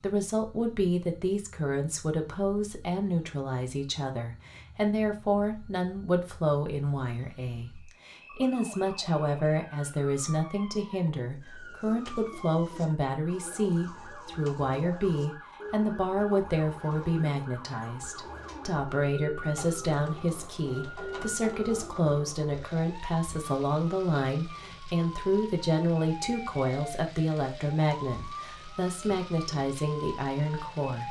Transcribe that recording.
The result would be that these currents would oppose and neutralize each other, and therefore none would flow in wire A. Inasmuch, however, as there is nothing to hinder, current would flow from battery C through wire B, and the bar would therefore be magnetized. The operator presses down his key, the circuit is closed, and a current passes along the line and through the generally 2 coils of the electromagnet, thus magnetizing the iron core.